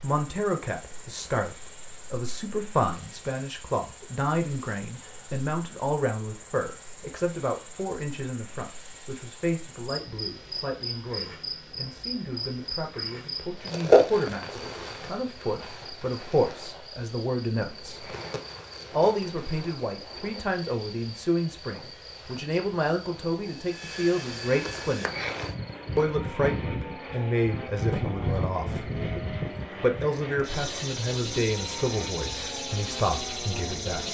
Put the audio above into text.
Montero cat is scarlet, of a superfine Spanish cloth, dyed in grain, and mounted all round with fur, except about 4 inches in the front, which was faced with light blue, slightly embroidered, and seemed to have been the property of a Portuguese quartermaster, not of foot, but of horse, as the word denotes. All these were painted white 3 times over the ensuing spring, which enabled my Uncle Toby to take the field with great splendour. The boy looked frightened, and made as if he would run off. But Elzevir passed him the time of day in a civil voice, and he stopped and gave it back.